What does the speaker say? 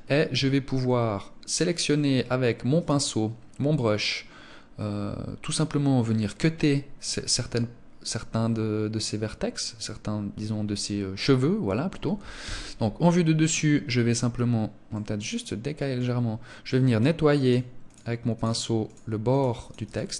Et je vais pouvoir sélectionner avec mon pinceau, mon brush, tout simplement venir cutter certains de ces vertex, certains, disons, de ces cheveux, voilà, plutôt. Donc, en vue de dessus, je vais simplement, on va peut-être juste décaler légèrement, je vais venir nettoyer avec mon pinceau le bord du texte.